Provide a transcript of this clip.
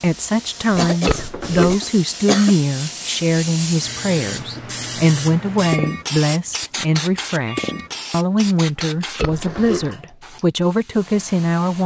At such times those who stood near shared in his prayers, and went away blessed and refreshed. The following winter was a blizzard, which overtook us in our